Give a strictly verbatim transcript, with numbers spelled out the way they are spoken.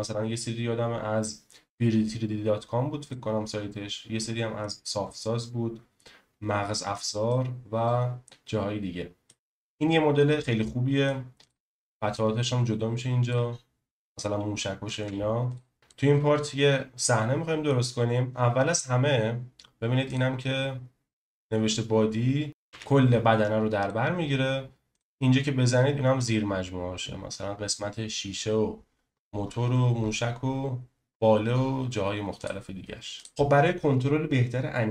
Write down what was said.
مثلا یه سری یادم از بیری تری دی دات کام بود فکر کنم سایتش، یه سری هم از سافتساز بود، مغز افزار و جاهای دیگه. این یه مدل خیلی خوبیه، قطعاتش هم جدا میشه اینجا، مثلا موشکوش اینا. تو این پارت یه صحنه میخوایم درست کنیم. اول از همه ببینید اینم که نوشته بادی کل بدنه رو در بر میگیره. اینجا که بزنید اینم زیر مجموعه هاشه، مثلا قسمت شیشه و موتور و موشک و باله و جاهای مختلف دیگهش. خب برای کنترل بهتر